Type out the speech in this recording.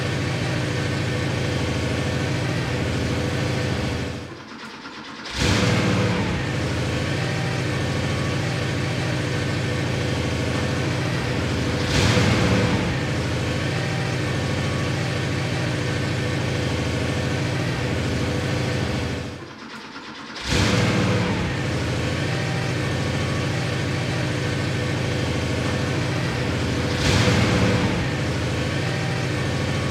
(no speech)